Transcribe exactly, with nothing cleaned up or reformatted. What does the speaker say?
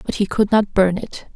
but he could not burn it.